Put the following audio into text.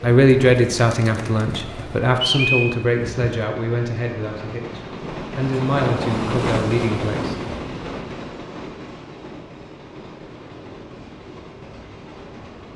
I really dreaded starting after lunch, but after some trouble to break the sledge out, we went ahead without a hitch, and in a mile or two covered our leading place.